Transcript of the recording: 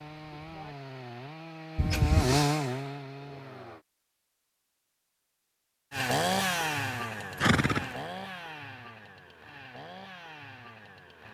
(no speech)